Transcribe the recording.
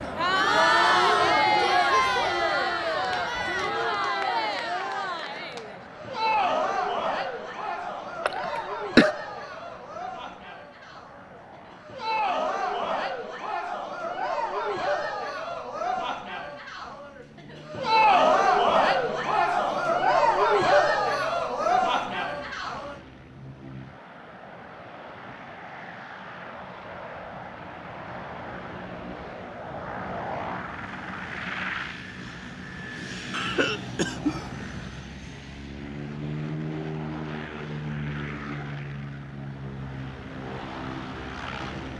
(no speech)